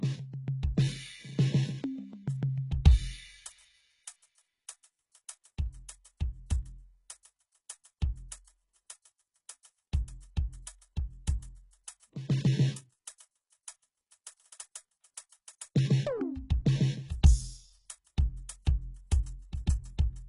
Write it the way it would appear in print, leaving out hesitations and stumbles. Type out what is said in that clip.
(no speech)